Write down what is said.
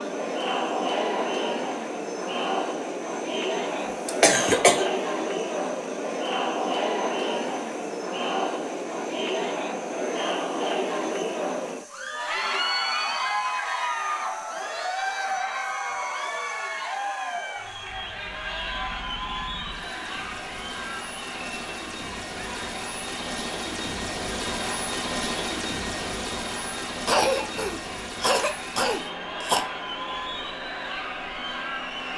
(no speech)